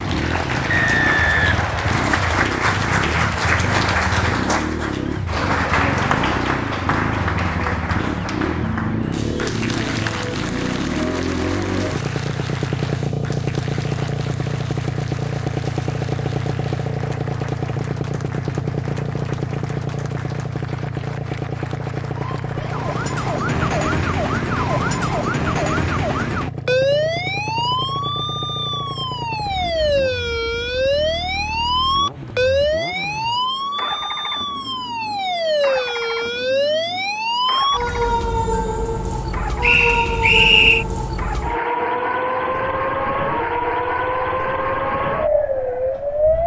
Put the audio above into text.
(no speech)